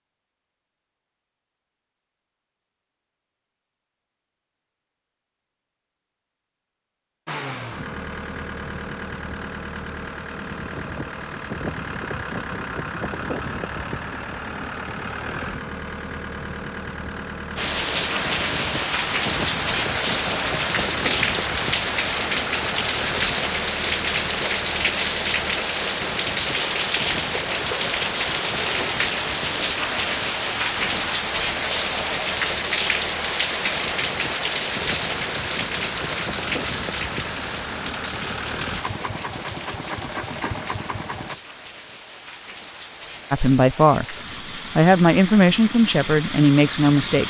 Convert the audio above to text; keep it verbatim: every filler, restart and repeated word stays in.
Him by far. I have my information from Shepard, and he makes no mistake.